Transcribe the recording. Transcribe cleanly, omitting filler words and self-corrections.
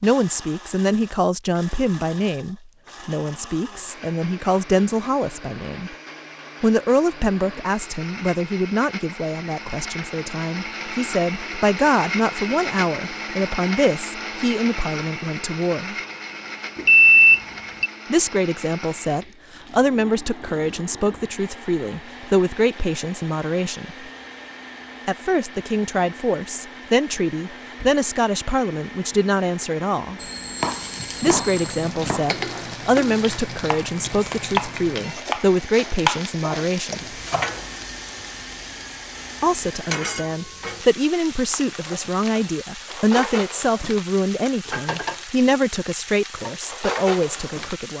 No one speaks, and then he calls John Pym by name. No one speaks, and then he calls Denzil Hollis by name. When the Earl of Pembroke asked him whether he would not give way on that question for a time, he said, "By God, not for 1 hour," and upon this he and the Parliament went to war. This great example set, other members took courage and spoke the truth freely, though with great patience and moderation. At first the king tried force, then treaty, then a Scottish Parliament which did not answer at all. This great example set, other members took courage and spoke the truth freely, though with great patience and moderation. Also to understand that even in pursuit of this wrong idea, enough in itself to have ruined any king, he never took a straight course, but always took a crooked one.